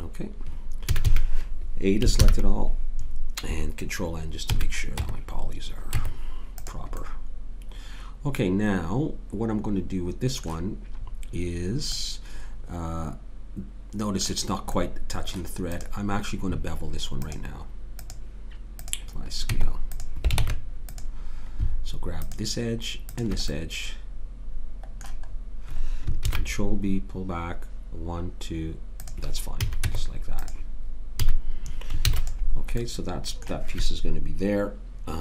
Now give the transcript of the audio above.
Okay, 8 is selected all, and Control N just to make sure that my polys are proper. Okay, now what I'm going to do with this one is, notice it's not quite touching the thread. I'm actually going to bevel this one right now. Apply scale. So grab this edge and this edge. Control B, pull back. 1, 2. That's fine. Just like that. Okay, so that piece is going to be there.